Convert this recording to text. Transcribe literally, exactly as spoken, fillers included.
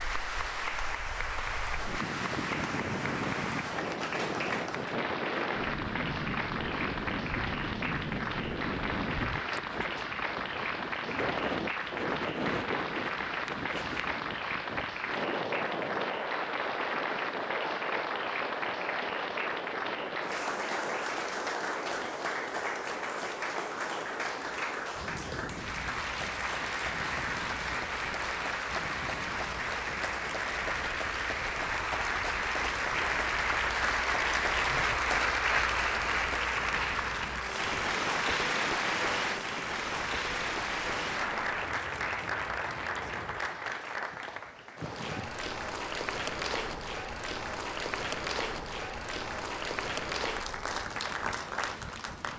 (no speech)